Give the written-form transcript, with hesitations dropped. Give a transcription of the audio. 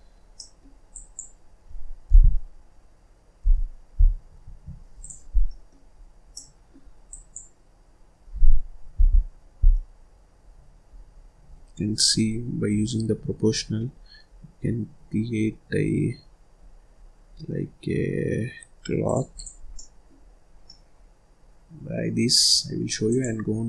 You can see by using the proportional you can create a cloth by this. I will show you and go on